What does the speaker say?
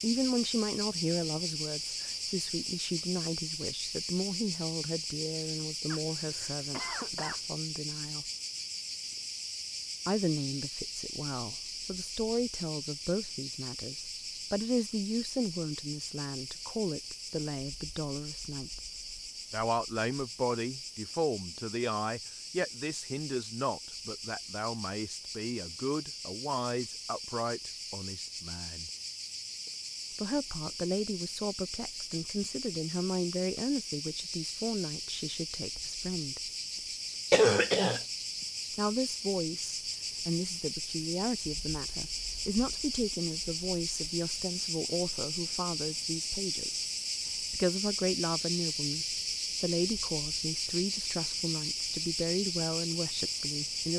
Even when she might not hear her lover's words, so sweetly she denied his wish, that the more he held her dear and was the more her servant, that fond denial. Either name befits it well, for the story tells of both these matters, but it is the use and wont in this land to call it the Lay of the Dolorous Knight. Thou art lame of body, deformed to the eye, yet this hinders not but that thou mayst be a good, a wise, upright, honest man. For her part, the lady was sore perplexed, and considered in her mind very earnestly which of these 4 knights she should take as friend. Now this voice, and this is the peculiarity of the matter, is not to be taken as the voice of the ostensible author who fathers these pages. Because of her great love and nobleness, the lady caused these 3 distrustful knights to be buried well and worshipfully in